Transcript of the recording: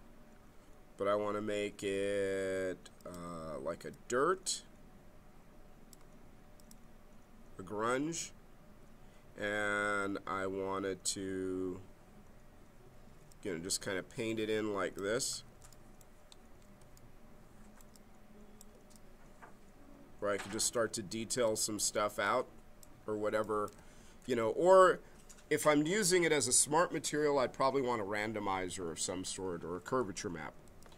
but I want to make it like a dirt, a grunge, and I wanted to, you know, just kind of paint it in like this, where I could just start to detail some stuff out or whatever, you know. Or if I'm using it as a smart material, I'd probably want a randomizer of some sort or a curvature map.